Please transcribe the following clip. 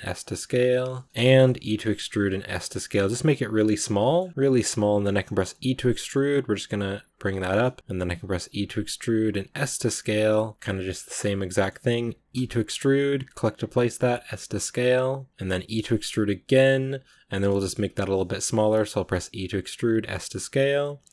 S to scale, and E to extrude and S to scale. Just make it really small, and then I can press E to extrude. We're just gonna bring that up, and then I can press E to extrude and S to scale, kind of just the same exact thing. E to extrude, click to place that, S to scale, and then E to extrude again, and then we'll just make that a little bit smaller. So I'll press E to extrude, S to scale,